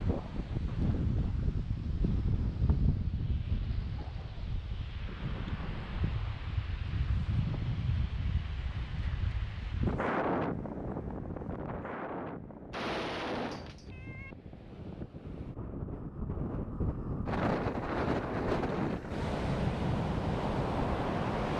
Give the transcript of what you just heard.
(no speech)